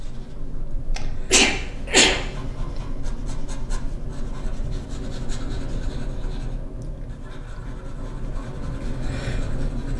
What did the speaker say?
(no speech)